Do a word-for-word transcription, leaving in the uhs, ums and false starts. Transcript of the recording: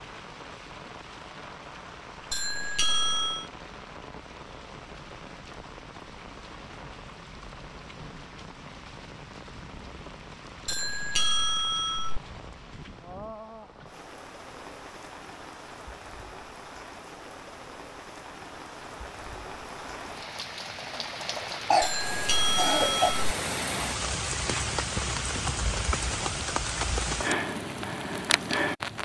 (no speech)